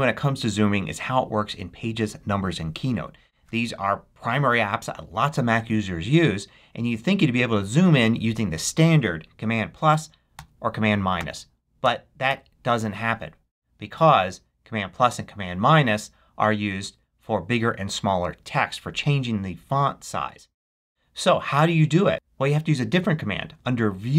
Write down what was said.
when it comes to zooming is how it works in Pages, Numbers, and Keynote. These are primary apps that lots of Mac users use, and you'd think you'd be able to zoom in using the standard Command plus or Command minus. But that doesn't happen because Command plus and Command minus are used for bigger and smaller text, for changing the font size. So how do you do it? Well, you have to use a different command. Under View,